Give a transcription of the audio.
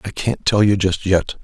I can't tell you just yet.